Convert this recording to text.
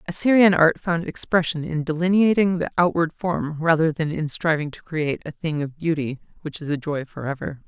Assyrian art found expression in delineating the outward form rather than in striving to create a thing of beauty, which is a joy forever.